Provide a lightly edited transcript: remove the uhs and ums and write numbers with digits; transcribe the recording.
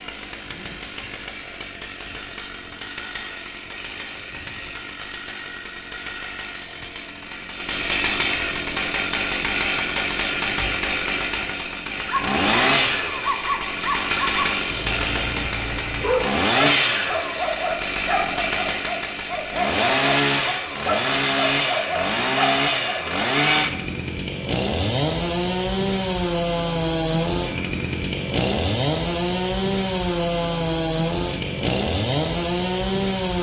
(no speech)